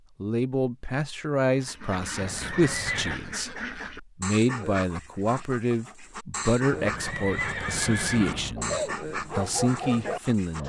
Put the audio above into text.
labeled pasteurized processed Swiss cheese, made by the Cooperative Butter Export Association, Helsinki, Finland.